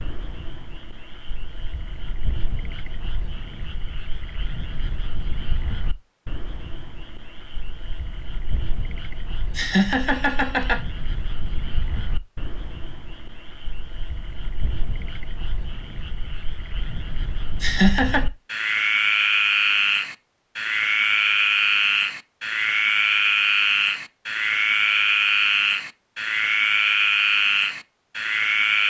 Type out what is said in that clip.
(no speech)